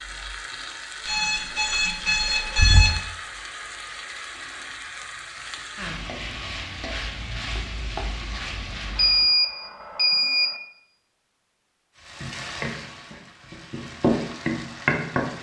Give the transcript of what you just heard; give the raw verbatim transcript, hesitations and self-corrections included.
(no speech)